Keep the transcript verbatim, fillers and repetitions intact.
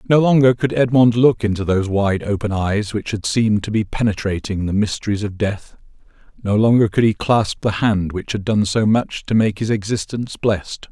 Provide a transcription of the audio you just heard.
No longer could Edmond look into those wide open eyes which had seemed to be penetrating the mysteries of death. No longer could he clasp the hand which had done so much to make his existence blessed.